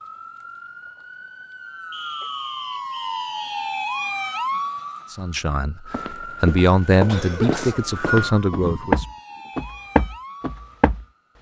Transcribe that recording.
sunshine, and beyond them, the deep thickets of close undergrowth was